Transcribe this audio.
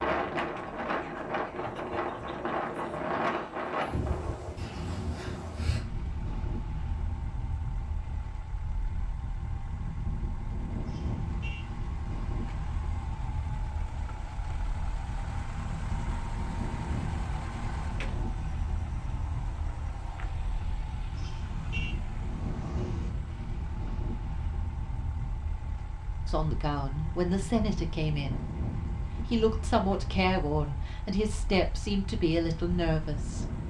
On the gown when the senator came in. He looked somewhat careworn, and his step seemed to be a little nervous.